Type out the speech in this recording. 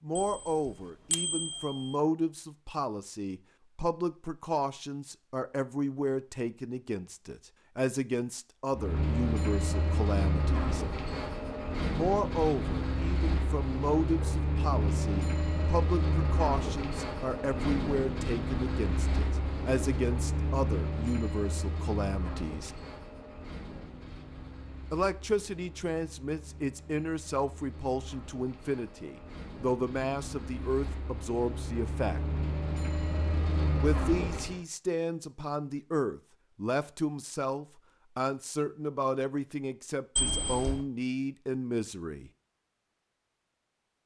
Moreover, even from motives of policy, public precautions are everywhere taken against it, as against other universal calamities. Moreover, even from motives of policy, public precautions are everywhere taken against it, as against other universal calamities. Electricity transmits its inner self-repulsion to infinity, though the mass of the earth absorbs the effect. With these he stands upon the earth, left to himself, uncertain about everything except his own need and misery.